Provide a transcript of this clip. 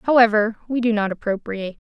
However, we do not appropriate.